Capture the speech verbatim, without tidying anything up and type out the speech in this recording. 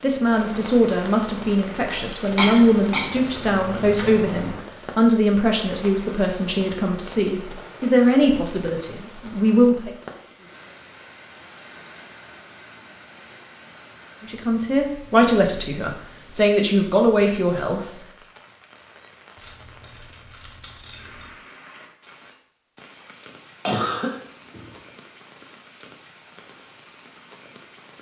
This man's disorder must have been infectious when the young woman stooped down close over him, under the impression that he was the person she had come to see. Is there any possibility? We will pay. She comes here? Write a letter to her, saying that you have gone away for your health.